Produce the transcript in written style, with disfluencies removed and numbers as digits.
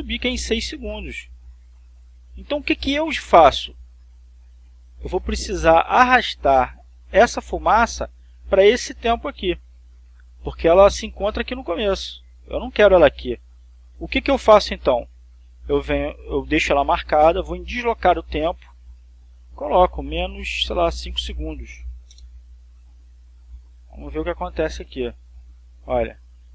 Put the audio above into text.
que é em 6 segundos. Então o que eu faço? Eu vou precisar arrastar essa fumaça para esse tempo aqui, porque ela se encontra aqui no começo. Eu não quero ela aqui. O que eu faço então? Eu deixo ela marcada, vou em deslocar o tempo, coloco menos, sei lá, 5 segundos. Vamos ver o que acontece aqui. Olha,